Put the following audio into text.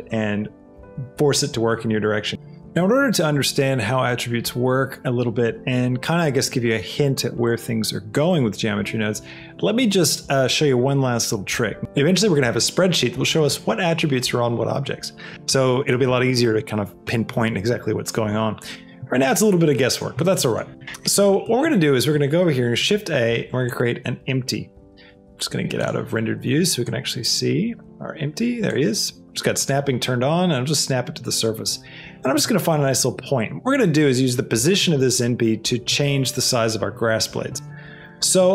and force it to work in your direction. Now, in order to understand how attributes work a little bit and kind of, I guess, give you a hint at where things are going with geometry nodes, let me just show you one last little trick. Eventually, we're going to have a spreadsheet that will show us what attributes are on what objects. So it'll be a lot easier to kind of pinpoint exactly what's going on. Right now, it's a little bit of guesswork, but that's all right. So what we're going to do is we're going to go over here and Shift A, and we're going to create an empty. I'm just going to get out of rendered views so we can actually see our empty. There he is. Just got snapping turned on, and I'll just snap it to the surface. And I'm just going to find a nice little point. What we're going to do is use the position of this NP to change the size of our grass blades. So